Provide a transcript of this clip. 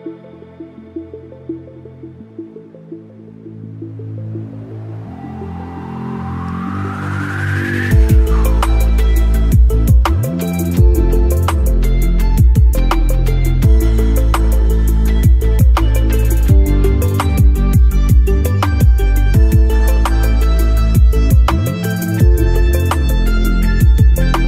(no speech)